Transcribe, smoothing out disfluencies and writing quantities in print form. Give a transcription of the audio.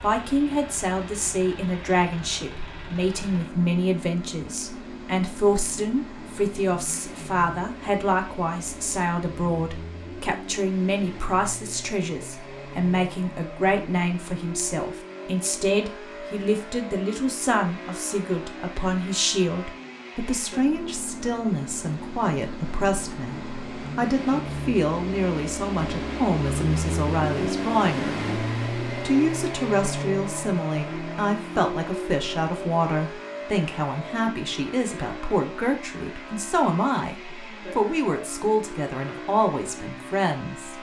Viking had sailed the sea in a dragon ship, meeting with many adventures, and Thorsten, Frithjof's father, had likewise sailed abroad, capturing many priceless treasures and making a great name for himself. Instead, he lifted the little son of Sigurd upon his shield. But the strange stillness and quiet oppressed me. I did not feel nearly so much at home as in Mrs. O'Reilly's drawing room. To use a terrestrial simile, I felt like a fish out of water. Think how unhappy she is about poor Gertrude, and so am I, for we were at school together and have always been friends.